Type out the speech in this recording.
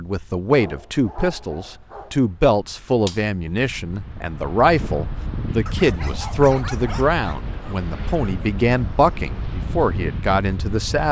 With the weight of 2 pistols, 2 belts full of ammunition, and the rifle, the kid was thrown to the ground when the pony began bucking before he had got into the saddle.